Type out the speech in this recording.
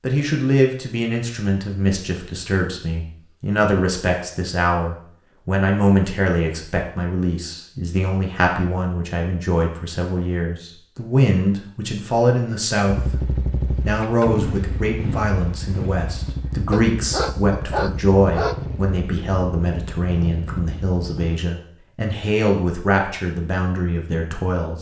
That he should live to be an instrument of mischief disturbs me. In other respects, this hour, when I momentarily expect my release, is the only happy one which I have enjoyed for several years. The wind, which had fallen in the south, now rose with great violence in the west. The Greeks wept for joy when they beheld the Mediterranean from the hills of Asia, and hailed with rapture the boundary of their toils.